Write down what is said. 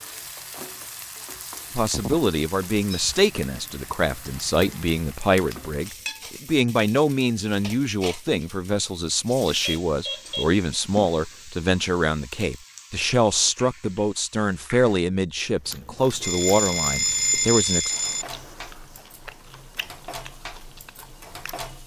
Possibility of our being mistaken as to the craft in sight being the pirate brig, it being by no means an unusual thing for vessels as small as she was, or even smaller, to venture around the Cape. The shell struck the boat's stern fairly amidships and close to the waterline. There was an